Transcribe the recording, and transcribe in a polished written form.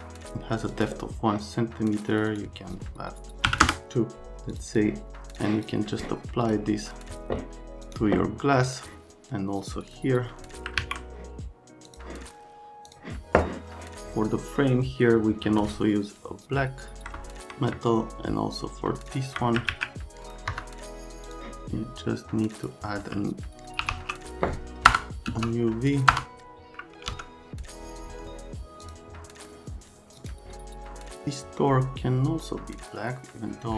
It has a depth of 1 centimeter. You can add 2, let's say, and you can just apply this to your glass and also here. For the frame here, we can also use a black metal, and also for this one, you just need to add an UV. This door can also be black, even though